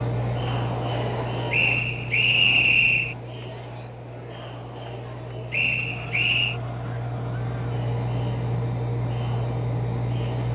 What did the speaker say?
(no speech)